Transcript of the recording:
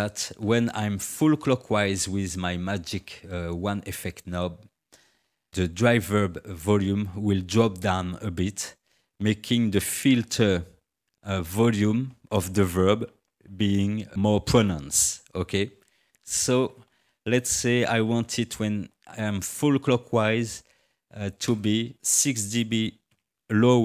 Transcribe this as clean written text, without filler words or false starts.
that when I'm full clockwise with my Magic 1 effect knob, the driver volume will drop down a bit, making the filter volume of the verb being more pronounced, okay? So let's say I want it when I am full clockwise to be 6 dB lower